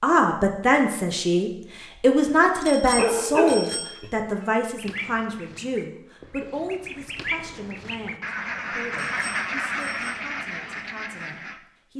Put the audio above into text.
Ah, but then, says she, it was not to their bad souls that the vices and crimes were due, but only to this question of land, further, he slid from continent to continent.